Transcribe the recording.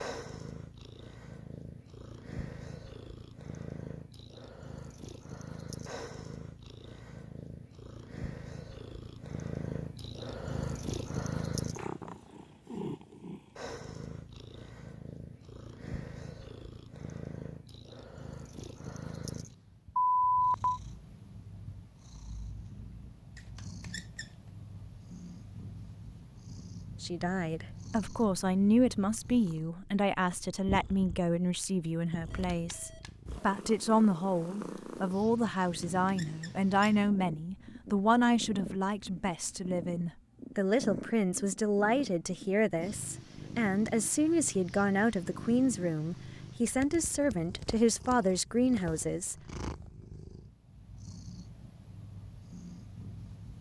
She died. Of course, I knew it must be you, and I asked her to let me go and receive you in her place. But it's on the whole, of all the houses I know, and I know many, the one I should have liked best to live in. The little prince was delighted to hear this, and as soon as he had gone out of the queen's room, he sent his servant to his father's greenhouses,